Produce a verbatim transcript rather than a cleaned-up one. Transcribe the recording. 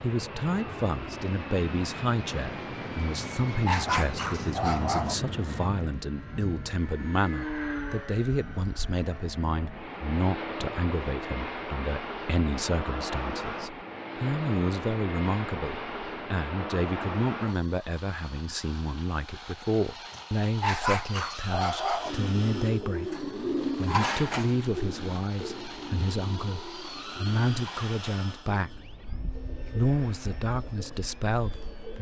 He was tied fast in a baby's high chair, and was thumping his chest with his wings in such a violent and ill-tempered manner that Davy at once made up his mind not to aggravate him under any circumstances. The animal was very remarkable, and Davy could not remember ever having seen one like it before. Lay with freckled parish till near daybreak, when he took leave of his wives and his uncle, and mounted Kurajan's back. Nor was the darkness dispelled, for